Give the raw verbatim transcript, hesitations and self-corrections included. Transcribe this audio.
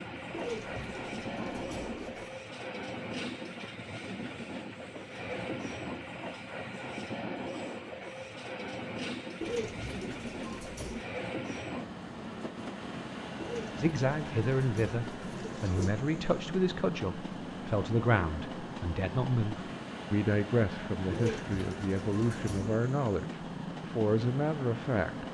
Zigzagged hither and thither, and whomever he touched with his cudgel fell to the ground and dared not move. We digress from the history of the evolution of our knowledge, for as a matter of fact,